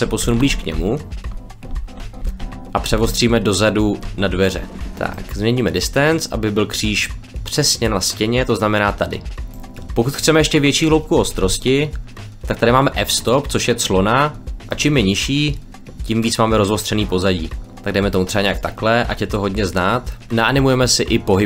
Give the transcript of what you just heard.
se posunu blíž k němu a přeostříme dozadu na dveře. Tak, změníme distance, aby byl kříž přesně na stěně, to znamená tady. Pokud chceme ještě větší hloubku ostrosti, tak tady máme f-stop, což je clona, a čím je nižší, tím víc máme rozostřený pozadí. Tak jdeme tomu třeba nějak takhle, ať je to hodně znát. Naanimujeme si i pohyb